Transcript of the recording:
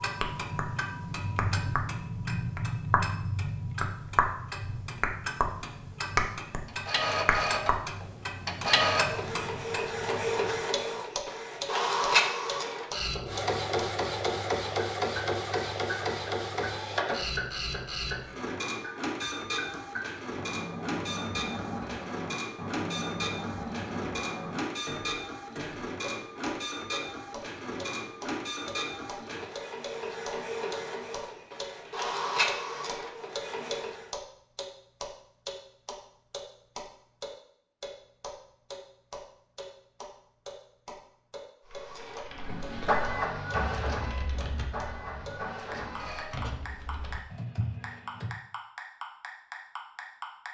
(no speech)